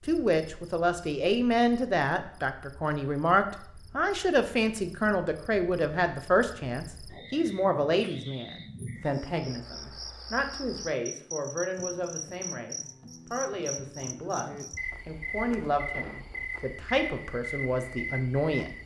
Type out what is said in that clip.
To which, with a lusty amen to that, Dr. Corney remarked, "I should have fancied Colonel de Craye would have had the first chance. He's more of a ladies' man." Antagonism. Not to his race, for Verdon was of the same race, partly of the same blood, and Corney loved him. The type of person was the annoyance.